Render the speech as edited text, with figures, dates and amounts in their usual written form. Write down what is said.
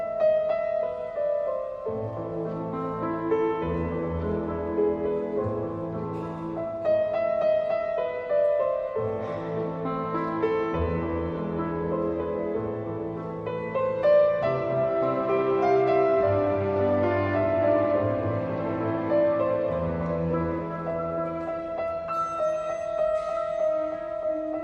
(no speech)